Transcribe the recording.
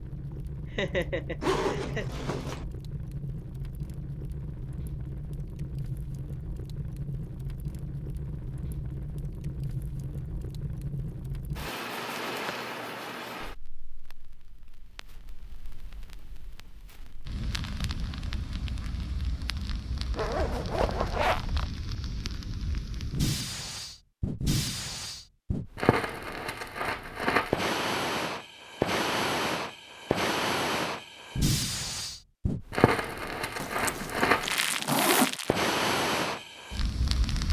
(no speech)